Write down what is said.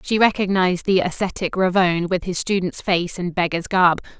She recognised the ascetic Ravone with his student's face and beggar's garb,